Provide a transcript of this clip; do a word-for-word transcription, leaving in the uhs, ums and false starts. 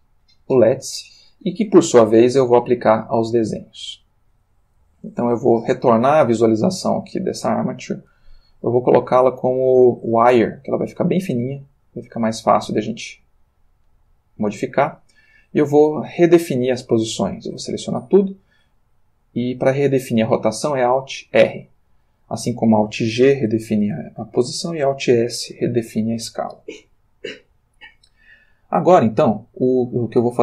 o Let's, e que por sua vez eu vou aplicar aos desenhos. Então eu vou retornar a visualização aqui dessa armature, eu vou colocá-la como wire, que ela vai ficar bem fininha, vai ficar mais fácil de a gente modificar. E eu vou redefinir as posições, eu vou selecionar tudo, e para redefinir a rotação é Alt R. Assim como Alt G redefine a posição e Alt S redefine a escala. Agora então, o, o que eu vou fazer